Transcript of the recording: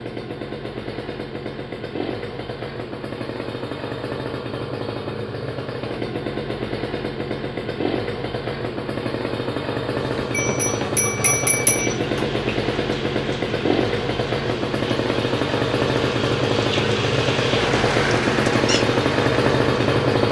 (no speech)